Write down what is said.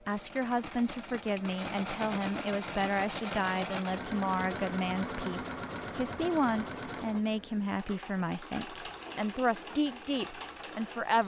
Ask your husband to forgive me, and tell him it was better I should die than live to mar a good man's peace. Kiss me once, and make him happy for my sake." And thrust deep, deep, and forever